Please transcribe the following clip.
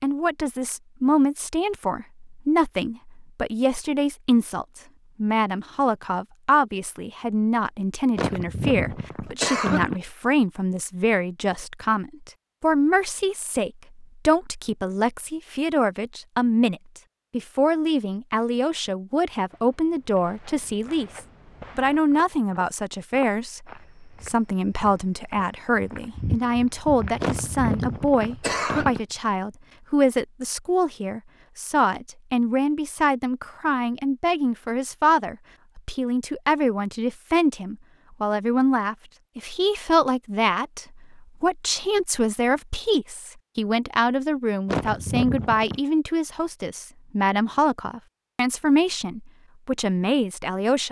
And what does this moment stand for? Nothing but yesterday's insult. Madame Holikov obviously had not intended to interfere, but she could not refrain from this very just comment. For mercy's sake, don't keep Alexei Fyodorovich a minute. Before leaving, Alyosha would have opened the door to see Lise. But I know nothing about such affairs. Something impelled him to add hurriedly. And I am told that his son, a boy, quite a child, who is at the school here, saw it and ran beside them crying and begging for his father, appealing to everyone to defend him, while everyone laughed. If he felt like that, what chance was there of peace? He went out of the room without saying goodbye even to his hostess, Madame Holikov. Transformation, which amazed Alyosha.